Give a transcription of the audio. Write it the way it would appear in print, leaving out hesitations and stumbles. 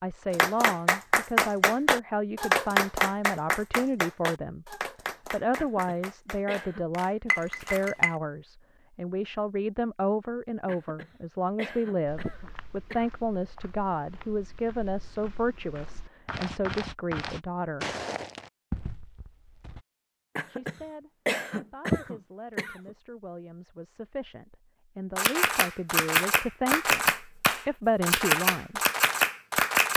I say long because I wonder how you could find time and opportunity for them. But otherwise, they are the delight of our spare hours, and we shall read them over and over as long as we live, with thankfulness to God, who has given us so virtuous and so discreet a daughter. She said, I thought that his letter to Mr. Williams was sufficient, and the least I could do was to thank him, if but in 2 lines.